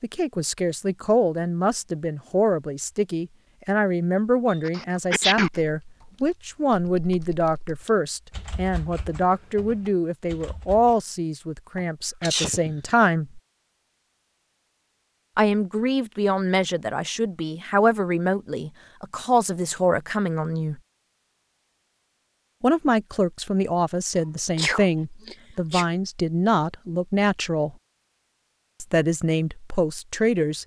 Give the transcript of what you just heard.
The cake was scarcely cold and must have been horribly sticky, and I remember wondering as I sat there which one would need the doctor first, and what the doctor would do if they were all seized with cramps at the same time. I am grieved beyond measure that I should be, however remotely, a cause of this horror coming on you. One of my clerks from the office said the same thing. The vines did not look natural. That is named post-traders.